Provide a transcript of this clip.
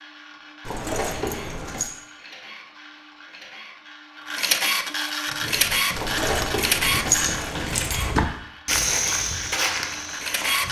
(no speech)